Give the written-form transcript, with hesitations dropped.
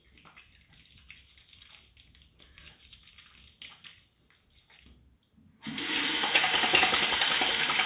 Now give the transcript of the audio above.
(no speech)